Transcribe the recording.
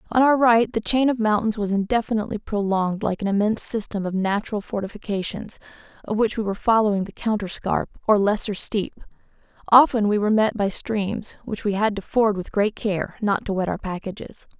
On our right, the chain of mountains was indefinitely prolonged like an immense system of natural fortifications, of which we were following the counterscarp, or lesser steep. Often we were met by streams, which we had to ford with great care, not to wet our packages.